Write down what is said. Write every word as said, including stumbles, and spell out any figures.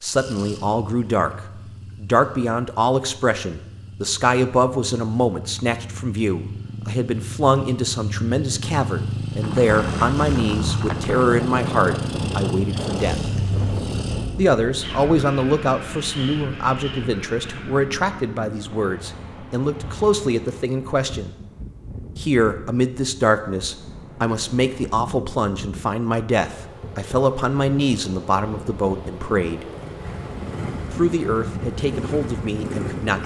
Suddenly all grew dark, dark beyond all expression. The sky above was in a moment snatched from view. I had been flung into some tremendous cavern, and there, on my knees, with terror in my heart, I waited for death. The others, always on the lookout for some new object of interest, were attracted by these words, and looked closely at the thing in question. Here, amid this darkness, I must make the awful plunge and find my death. I fell upon my knees in the bottom of the boat and prayed. Through the earth had taken hold of me and could not